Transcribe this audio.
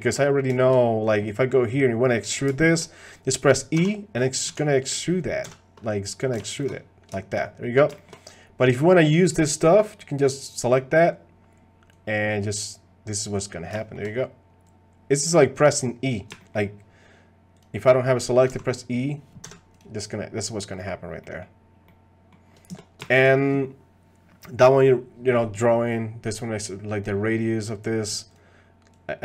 because I already know, like, if I go here and you want to extrude this, just press E and it's gonna extrude that. Like, it's gonna extrude it like that. There you go. But if you want to use this stuff, you can just select that and just, this is what's gonna happen. There you go. It's just like pressing E. Like, if I don't have it selected, press E. This is what's gonna happen right there. And that one, you know, drawing. This one is like the radius of this.